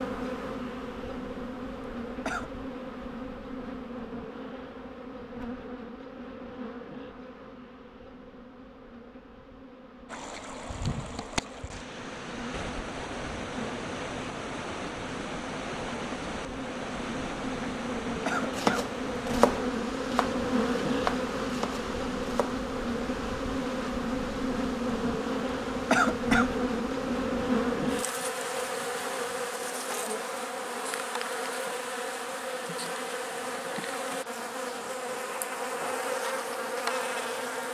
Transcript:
(no speech)